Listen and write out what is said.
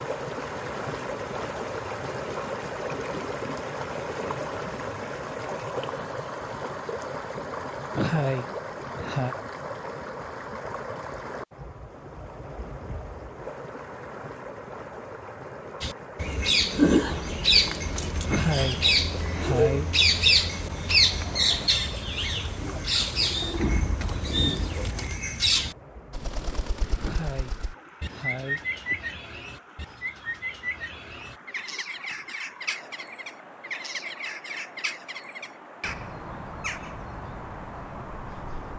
Hi. Hi. Hi. Hi. Hi. Hi.